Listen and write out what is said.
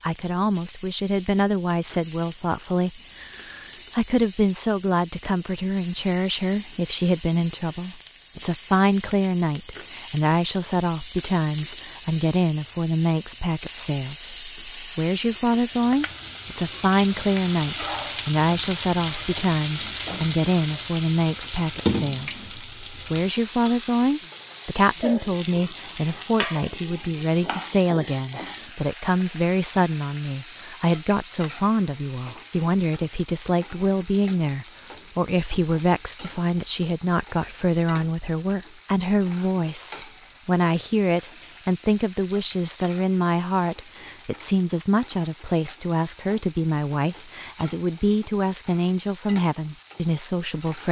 "I could almost wish it had been otherwise," said Will thoughtfully. "I could have been so glad to comfort her and cherish her if she had been in trouble. It's a fine clear night, and I shall set off betimes and get in afore the Manx packet sails. Where's your father going? It's a fine clear night, and I shall set off betimes and get in afore the Manx packet sails. Where's your father going? The captain told me in a fortnight he would be ready to sail again, but it comes very sudden on me. I had got so fond of you all." He wondered if he disliked Will being there, or if he were vexed to find that she had not got further on with her work. "And her voice, when I hear it and think of the wishes that are in my heart, it seems as much out of place to ask her to be my wife as it would be to ask an angel from heaven." In his sociable